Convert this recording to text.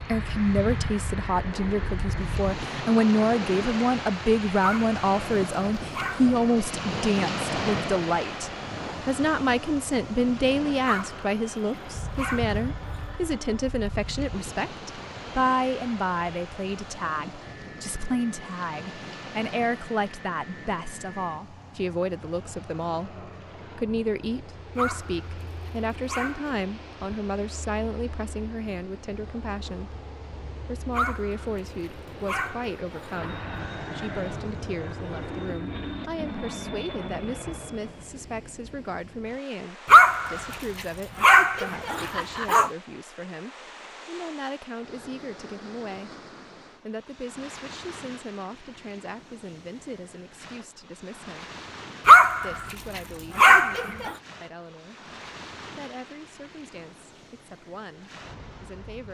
Eric had never tasted hot ginger cookies before, and when Nora gave him one, a big round one all for his own, he almost danced with delight. Has not my consent been daily asked by his looks, his manner, his attentive and affectionate respect? By and by they played tag, just plain tag, and Eric liked that best of all. She avoided the looks of them all, could neither eat nor speak, and after some time, on her mother silently pressing her hand with tender compassion, her small degree of fortitude was quite overcome. She burst into tears and left the room. I am persuaded that Mrs. Smith suspects his regard for Marianne, disapproves of it, perhaps because she has other views for him, and on that account is eager to get him away, and that the business which she sends him off to transact is invented as an excuse to dismiss him. This is what I believe, said Elinor, that every circumstance, except one, is in favor